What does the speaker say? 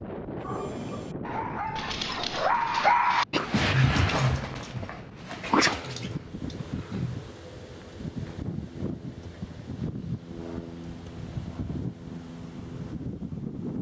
(no speech)